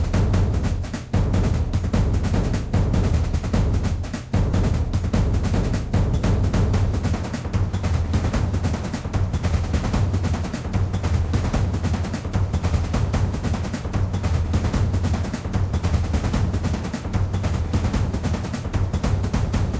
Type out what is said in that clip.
(no speech)